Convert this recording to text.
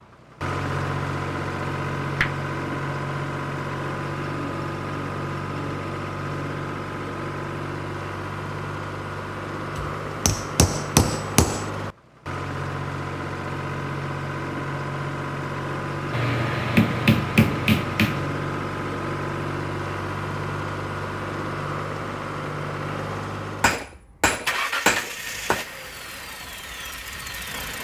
(no speech)